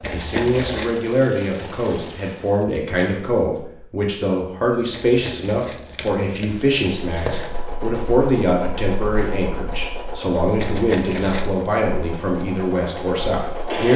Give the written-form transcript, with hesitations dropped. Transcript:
The sinuous irregularity of the coast had formed a kind of cove, which, though hardly spacious enough for a few fishing smacks, would afford the yacht a temporary anchorage, so long as the wind did not blow violently from either west or south.